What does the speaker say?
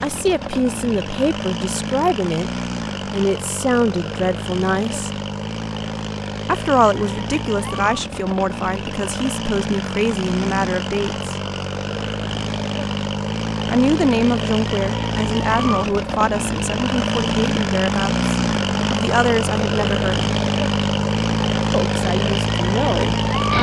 I see a piece in the paper describing it, and it sounded dreadful nice. After all, it was ridiculous that I should feel mortified because he supposed me crazy in the matter of dates. I knew the name of Jonquière as an admiral who had fought us in 1748 and thereabouts. The others I had never heard of. Folks I used to know